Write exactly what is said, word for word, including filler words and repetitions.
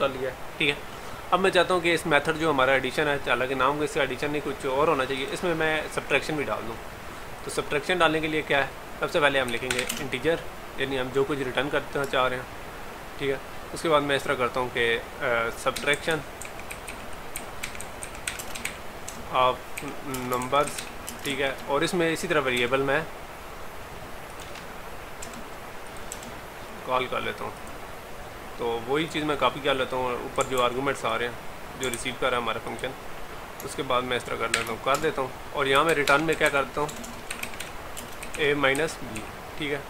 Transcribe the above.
लिया, ठीक है। अब मैं चाहता हूँ कि इस मेथड जो हमारा एडिशन है, हालांकि नाम को इसका एडिशन नहीं कुछ और होना चाहिए, इसमें मैं सब्ट्रैक्शन भी डाल दूँ। तो सब्ट्रैक्शन डालने के लिए क्या है, सबसे पहले हम लिखेंगे इंटीजर, यानी हम जो कुछ रिटर्न करना चाह रहे हैं, ठीक है। उसके बाद मैं इस तरह करता हूँ कि सब्ट्रैक्शन ऑफ नंबर्स, ठीक है। और इसमें इसी तरह वेरिएबल मैं कॉल कर लेता हूँ, तो वही चीज़ मैं कॉपी कर लेता हूँ, ऊपर जो आर्गूमेंट्स आ रहे हैं जो रिसीव कर रहा है हमारा फंक्शन, उसके बाद मैं इस तरह कर लेता हूँ, कर देता हूँ। और यहाँ मैं रिटर्न में क्या करता हूँ, ए माइनस बी, ठीक है।